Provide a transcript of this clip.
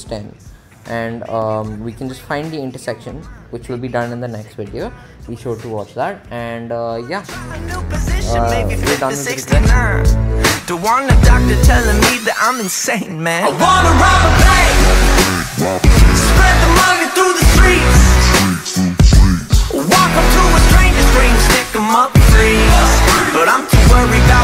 10, and we can just find the intersection, which will be done in the next video. Be sure to watch that, and yeah, we're done with the regression. Don't want a doctor telling me that I'm insane, man. I wanna rob a bank, spread the money through the streets, walk up to a stranger's dream, stick 'em up trees, but I'm too worried about